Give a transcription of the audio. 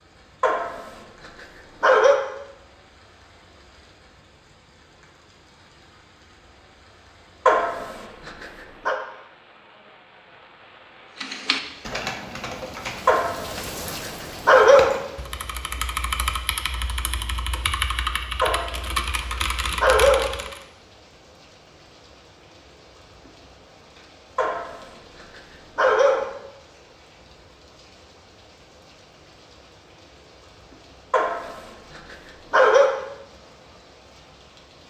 (no speech)